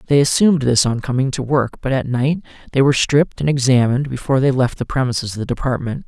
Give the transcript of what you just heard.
They assumed this on coming to work, but at night they were stripped and examined before they left the premises of the department.